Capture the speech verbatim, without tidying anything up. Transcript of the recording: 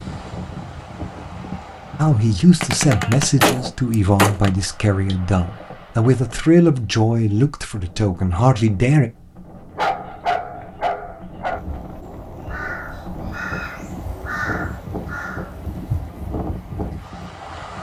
How he used to send messages to Yvonne by this carrier doll, and with a thrill of joy looked for the token, hardly daring.